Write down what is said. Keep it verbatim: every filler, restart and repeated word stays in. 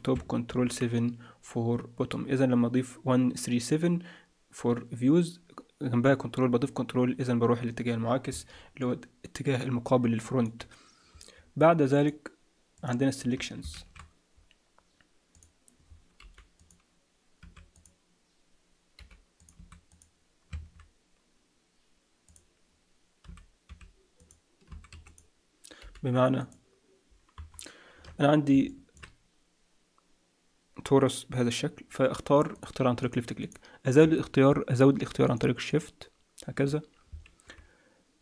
توب كنترول سفن فور بوتوم. اذا لما اضيف واحد ثلاثة سبعة فور فيوز جنبها كنترول بضيف كنترول، اذا بروح الاتجاه المعاكس اللي هو الاتجاه المقابل للفرونت. بعد ذلك عندنا السليكشنز. بمعنى انا عندي تورس بهذا الشكل، فاختار اختار عن طريق ليفت كليك، ازود الاختيار ازود الاختيار عن طريق الشيفت هكذا.